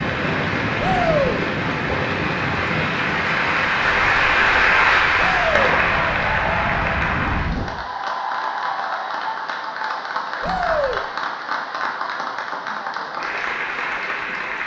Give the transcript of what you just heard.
(no speech)